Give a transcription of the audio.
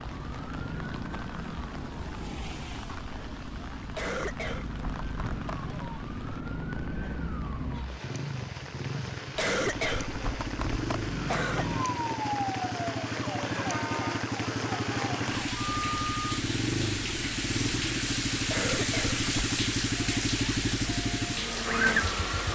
(no speech)